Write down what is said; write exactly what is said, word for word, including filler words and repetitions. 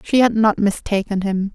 She had not mistaken him.